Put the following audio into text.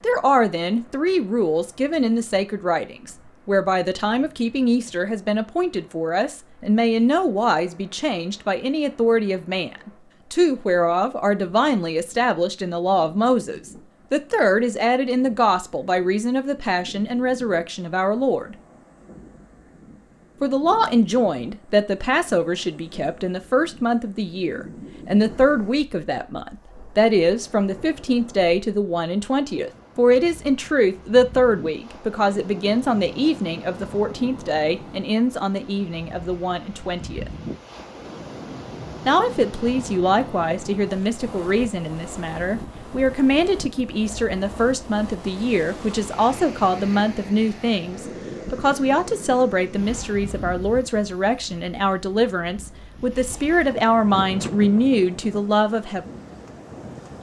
There are, then, 3 rules given in the sacred writings, whereby the time of keeping Easter has been appointed for us, and may in no wise be changed by any authority of man, 2 whereof are divinely established in the law of Moses. The 3rd is added in the Gospel by reason of the passion and resurrection of our Lord. For the law enjoined that the Passover should be kept in the 1st month of the year, and the 3rd week of that month, that is, from the 15th day to the 21st. For it is in truth the 3rd week, because it begins on the evening of the 14th day, and ends on the evening of the 21st. Now if it please you likewise to hear the mystical reason in this matter, we are commanded to keep Easter in the 1st month of the year, which is also called the month of new things, because we ought to celebrate the mysteries of our Lord's resurrection and our deliverance, with the spirit of our minds renewed to the love of heaven.